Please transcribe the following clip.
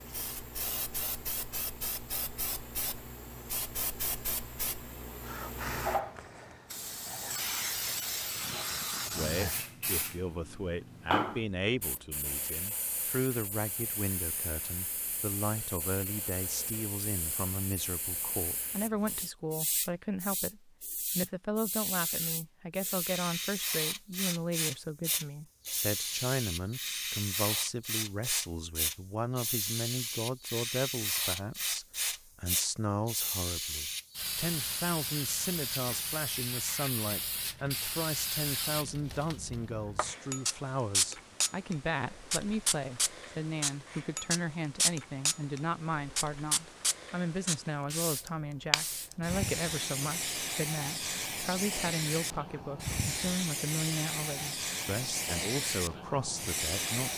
If Gilverthwaite had been able to meet him. Through the ragged window curtain, the light of early day steals in from a miserable court. I never went to school, but I couldn't help it. And if the fellows don't laugh at me, I guess I'll get on first rate. You and the lady are so good to me. Said Chinaman convulsively wrestles with one of his many gods or devils, perhaps, and snarls horribly. 10,000 scimitars flash in the sunlight, and thrice 10,000 dancing gulls strew flowers. I can bat. Let me play, said Nan, who could turn her hand to anything and did not mind hard knot. I'm in business now as well as Tommy and Jack, and I like it ever so much, said Nat, proudly patting the old pocketbook and feeling like a millionaire already. Dressed and also across the deck, not